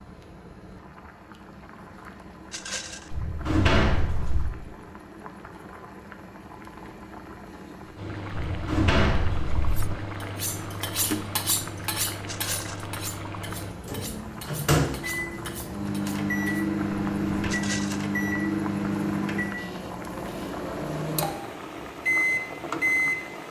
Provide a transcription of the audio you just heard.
(no speech)